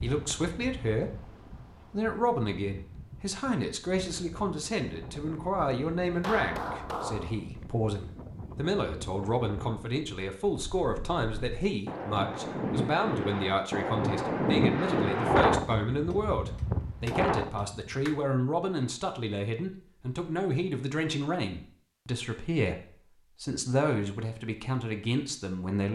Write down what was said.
He looked swiftly at her, then at Robin again. "His Highness graciously condescended to inquire your name and rank," said he, pausing. The miller told Robin confidentially a full score of times that he, Much, was bound to win the archery contest, being admittedly the first bowman in the world. They cantered past the tree wherein Robin and Stuteley lay hidden, and took no heed of the drenching rain. Disrepair, since those would have to be counted against them when they